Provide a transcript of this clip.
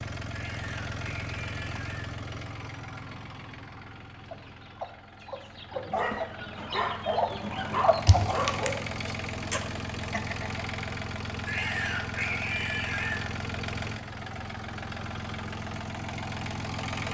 (no speech)